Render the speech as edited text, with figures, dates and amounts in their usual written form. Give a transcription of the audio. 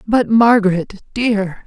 But Margaret, dear,